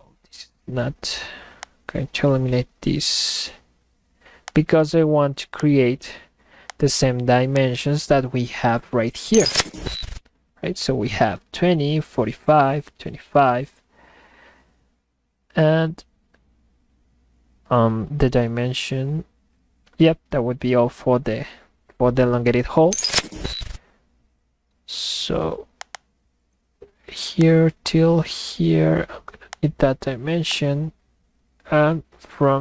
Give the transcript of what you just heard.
this is not going to eliminate this because I want to create the same dimensions that we have right here, right? So we have 20, 45, 25, and the dimension, yep, that would be all for the elongated hole. So here till here, I'm gonna need that dimension, and from